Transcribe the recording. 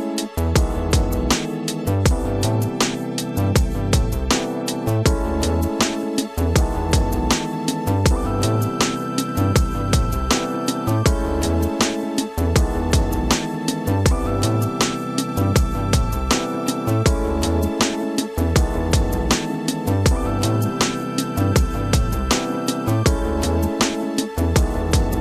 (no speech)